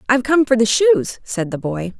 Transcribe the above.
"I've come for the shoes," said the boy.